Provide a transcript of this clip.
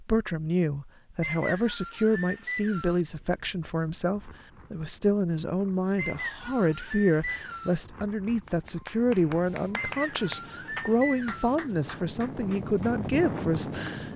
Bertram knew that however secure might seem Billy's affection for himself, there was still in his own mind a horrid fear lest underneath that security were an unconscious, growing fondness for something he could not give, for